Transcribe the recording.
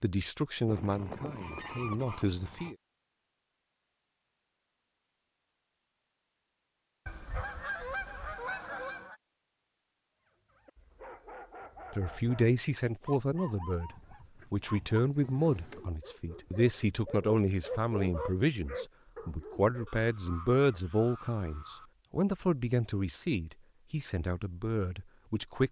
The destruction of mankind came not as the fear. After a few days he sent forth another bird, which returned with mud on its feet. This he took not only his family and provisions, but quadrupeds and birds of all kinds. When the flood began to recede, he sent out a bird, which quickly